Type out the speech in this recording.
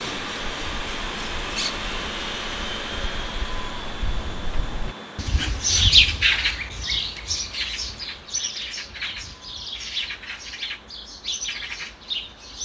(no speech)